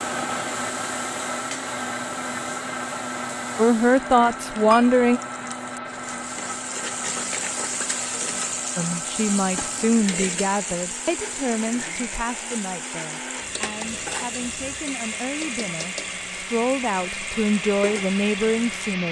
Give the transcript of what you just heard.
Were her thoughts wandering? She might soon be gathered. I determined to pass the night there, and, having taken an early dinner, strolled out to enjoy the neighboring scenery.